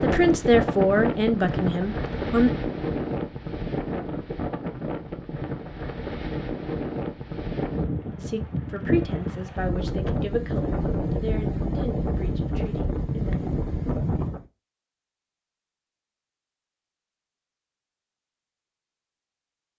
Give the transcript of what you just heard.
The Prince, therefore, and Buckingham, on seek for pretenses by which they could give a colour to their intended breach of treaty.